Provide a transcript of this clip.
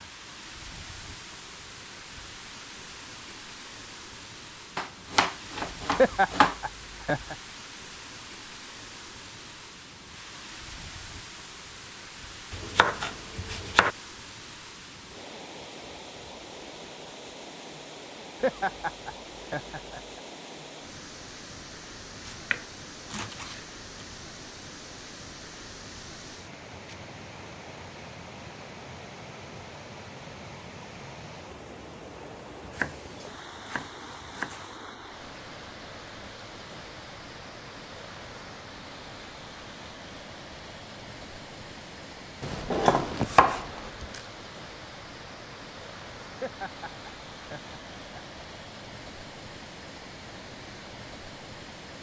(no speech)